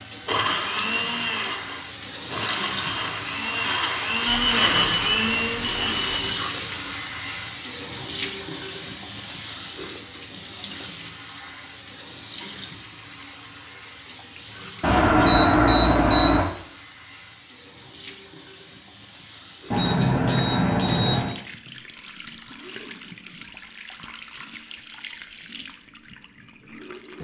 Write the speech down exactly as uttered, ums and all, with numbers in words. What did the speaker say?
(no speech)